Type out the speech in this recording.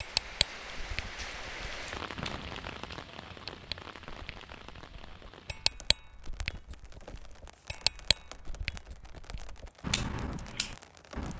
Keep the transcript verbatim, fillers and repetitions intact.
(no speech)